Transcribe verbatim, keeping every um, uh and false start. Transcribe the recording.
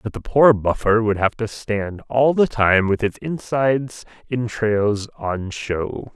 But the poor buffer would have to stand all the time with its insides entrails on show.